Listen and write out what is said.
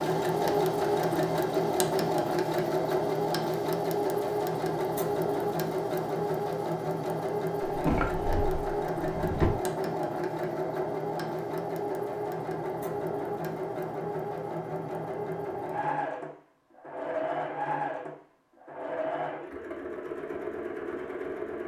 (no speech)